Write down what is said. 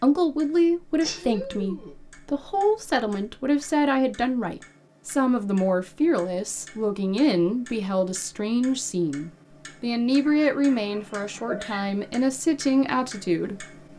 Uncle Woodley would have thanked me. The whole settlement would have said I had done right. Some of the more fearless, looking in, beheld a strange scene. The inebriate remained for a short time in a sitting attitude,